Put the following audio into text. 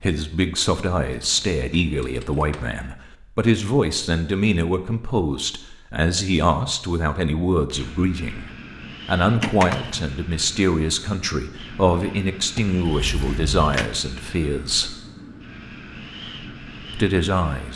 His big soft eyes stared eagerly at the white man, but his voice and demeanor were composed as he asked without any words of greeting. An unquiet and mysterious country of inextinguishable desires and fears. Did his eyes